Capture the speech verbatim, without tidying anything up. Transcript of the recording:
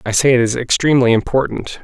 I say it is extremely important